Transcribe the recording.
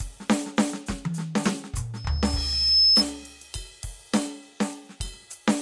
(no speech)